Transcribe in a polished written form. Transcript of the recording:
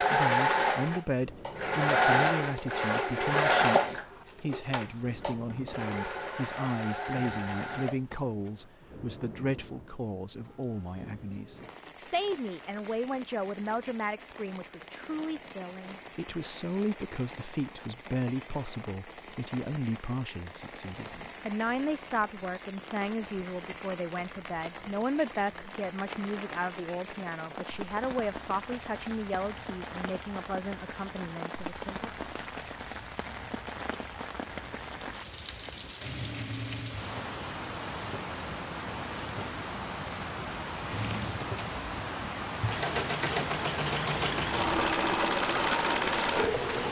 There, on the bed, in the familiar attitude between the sheets, his head resting on his hand, his eyes blazing like living coals, was the dreadful cause of all my agonies. "Save me!" and away went Joe with a melodramatic scream which was truly thrilling. It was solely because the feat was barely possible that he only partially succeeded. At 9 they stopped work and sang as usual before they went to bed. No one but Beth could get much music out of the old piano, but she had a way of softly touching the yellow keys and making a pleasant accompaniment to the simplest.